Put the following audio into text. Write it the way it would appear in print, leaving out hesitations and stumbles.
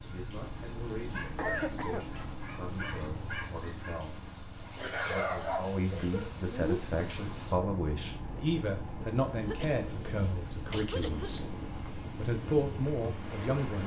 It is not hemorrhagic from pills or itself. That will always be the satisfaction of a wish. Eva had not then cared for kernels or curriculums, but had thought more of young ones.